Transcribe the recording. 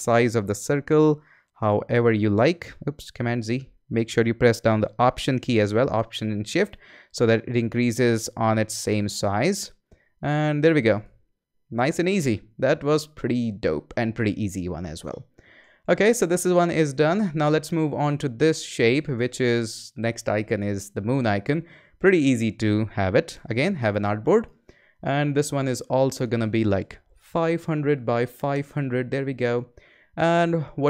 size of the circle however you like. Oops, Command Z. Make sure you press down the Option key as well, Option and Shift, so that it increases on its same size. And there we go. Nice and easy. That was pretty dope and pretty easy one as well. Okay, so this one is done. Now let's move on to this shape, which is next icon is the moon icon. Pretty easy to have it. Again, have an artboard. And this one is also gonna be like 500 by 500. There we go. And what